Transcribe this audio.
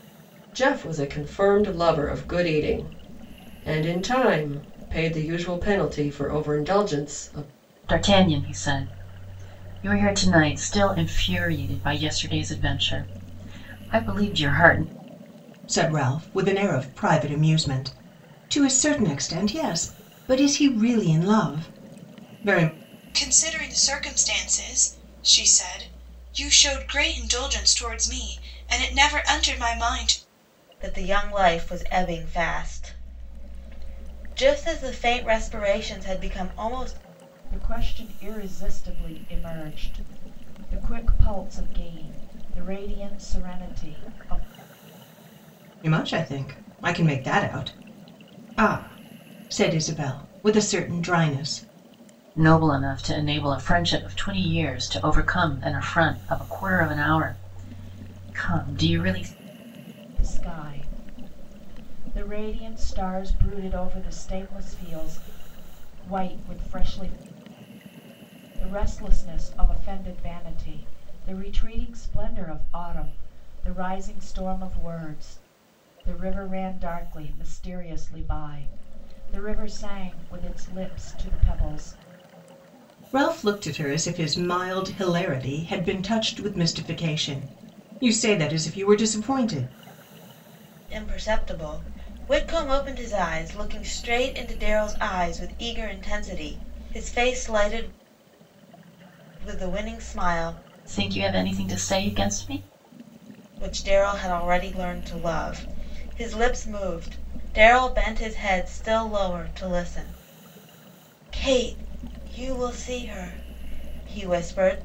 Jeff was a confirmed lover of good eating, and in time paid the usual penalty for overindulgence. D'Artagnan, he said, you are here tonight, still infuriated by yesterday's adventure. I believed your heart, said Ralph, with an air of private amusement. To a certain extent, yes, but is he really in love? Very. Considering the circumstances, she said, you showed great indulgence towards me, and it never entered my mind that the young life was ebbing fast. Just as the faint respirations had become almost... The question irresistibly emerged. The quick pulse of gain, the radiant serenity of... Too much, I think. I can make that out. Ah, said Isabelle, with a certain dryness. Noble enough to enable a friendship of 20 years to overcome an affront of a quarter of an hour. Come, do you really... The sky. The radiant stars brooded over the stateless fields, white with freshly... The restlessness of offended vanity, the retreating splendor of autumn, the rising storm of words. The river ran darkly, mysteriously by. The river sang with its lips to the pebbles. Ralph looked at her as if his mild hilarity had been touched with mystification. You say that as if you were disappointed. Imperceptible. Whitcomb opened his eyes, looking straight into Darrell's eyes with eager intensity, his face lighted with the winning smile. Think you have anything to say against me? Which Darrell had already learned to love. His lips moved. Darrell bent his head still lower to listen. Kate, you will see her, he whispered.